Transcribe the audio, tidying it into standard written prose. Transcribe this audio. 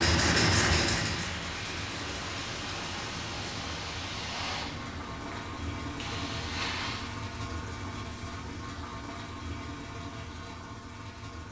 (no speech)